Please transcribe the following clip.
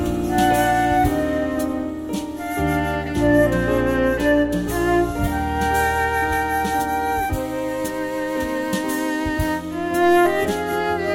(no speech)